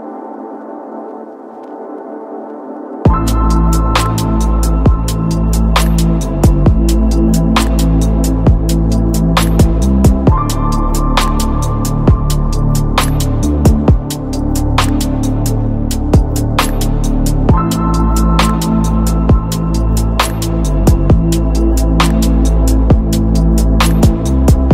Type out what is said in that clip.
(no speech)